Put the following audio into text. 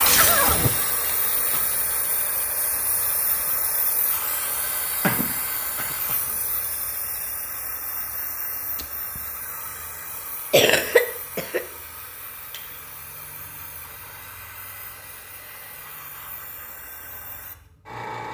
(no speech)